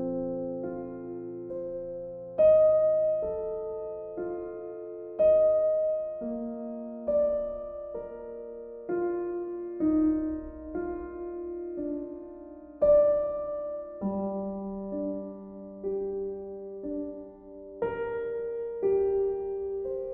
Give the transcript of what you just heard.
(no speech)